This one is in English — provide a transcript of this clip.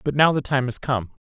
But now the time has come.